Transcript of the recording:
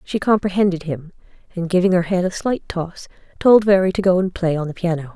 She comprehended him, and giving her head a slight toss, told Very to go and play on the piano.